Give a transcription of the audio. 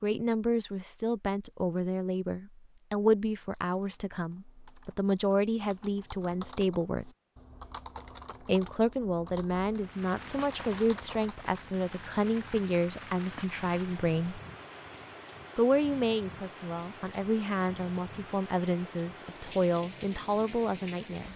Great numbers were still bent over their labour, and would be for hours to come, but the majority had leave to wend stable ward. In Clerkenwell the demand is not so much for rude strength as for the cunning fingers and the contriving brain. Go where you may in Clerkenwell, on every hand are multiform evidences of toil intolerable as a nightmare.